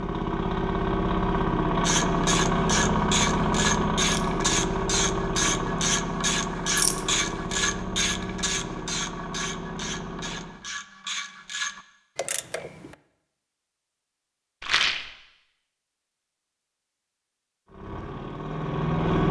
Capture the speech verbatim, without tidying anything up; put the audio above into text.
(no speech)